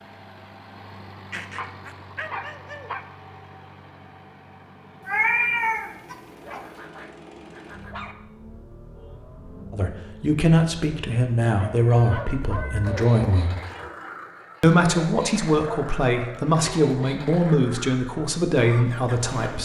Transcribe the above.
Mother, you cannot speak to him now. There are people in the drawing room. No matter what his work or play, the muscular will make more moves during the course of a day than other types.